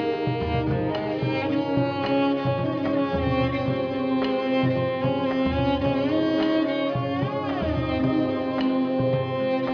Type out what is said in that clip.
(no speech)